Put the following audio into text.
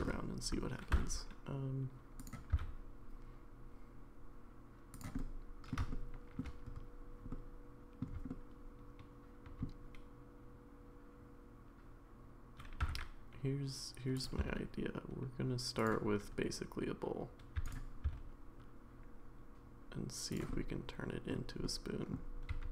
around and see what happens. Here's my idea. We're gonna start with basically a bowl and see if we can turn it into a spoon.